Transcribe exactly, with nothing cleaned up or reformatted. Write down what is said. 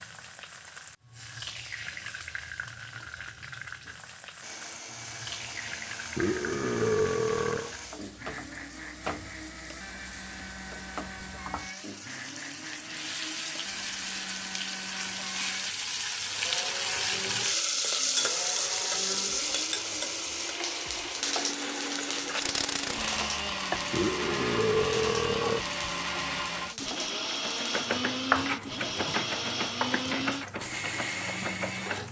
(no speech)